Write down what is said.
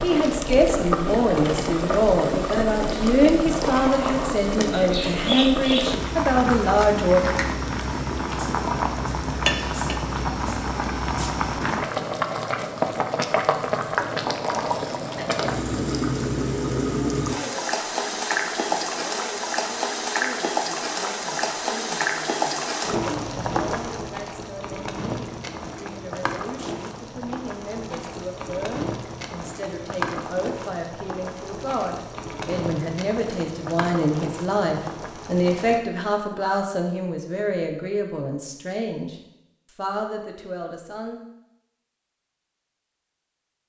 He had scarcely fallen asleep at all, but that afternoon his father had sent him over to Hanbridge about a large Gladstone engineered, being a resolution for permitting members to affirm, instead of take an oath by appealing to a god. Edwin had never tasted wine in his life, and the effect of half a glass on him was very agreeable and strange. Father, the two elder sons,